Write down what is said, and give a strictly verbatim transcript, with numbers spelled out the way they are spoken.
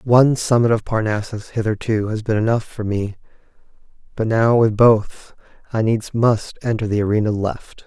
One summit of Parnassus hitherto has been enough for me, but now with both I needs must enter the arena left.